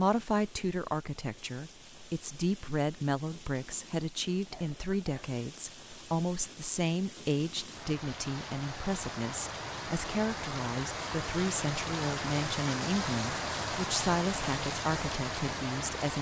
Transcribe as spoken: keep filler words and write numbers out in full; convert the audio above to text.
Modified Tudor architecture, its deep red mellowed bricks had achieved in three decades almost the same aged dignity and impressiveness as characterized the three-century-old mansion in England which Silas Hackett's architect had used as